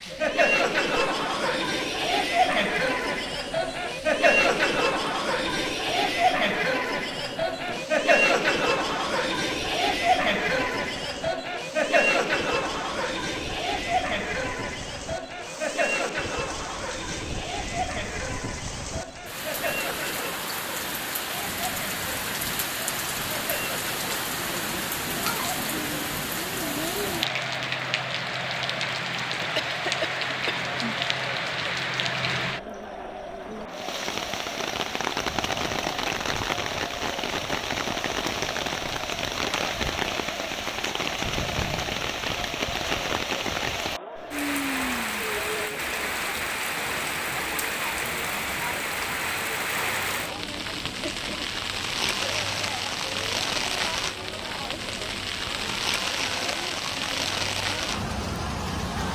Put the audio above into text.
(no speech)